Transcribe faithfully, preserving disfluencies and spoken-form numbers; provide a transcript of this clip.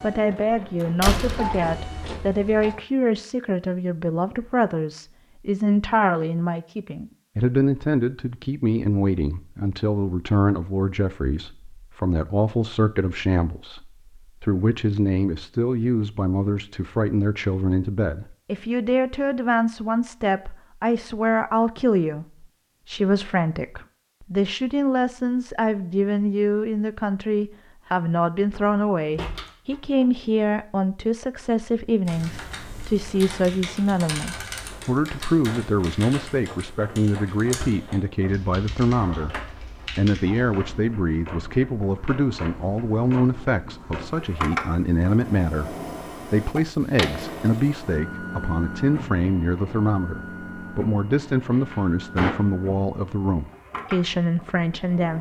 But I beg you not to forget that the very curious secret of your beloved brothers is entirely in my keeping." It had been intended to keep me in waiting until the return of Lord Jeffreys from that awful circuit of shambles, through which his name is still used by mothers to frighten their children into bed. "If you dare to advance one step, I swear I'll kill you." She was frantic. "The shooting lessons I've given you in the country have not been thrown away." He came here on two successive evenings to see Sofya Semyonovna. In order to prove that there was no mistake respecting the degree of heat indicated by the thermometer, and that the air which they breathed was capable of producing all the well-known effects of such a heat on inanimate matter, they placed some eggs and a beefsteak upon a tin frame near the thermometer, but more distant from the furnace than from the wall of the room. Haitian and French and then